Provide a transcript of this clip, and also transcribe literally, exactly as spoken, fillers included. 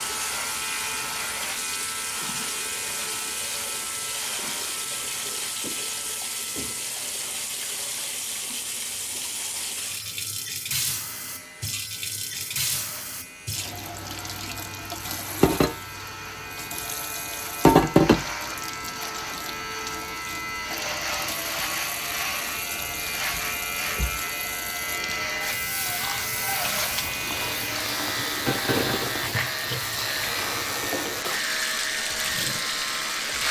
(no speech)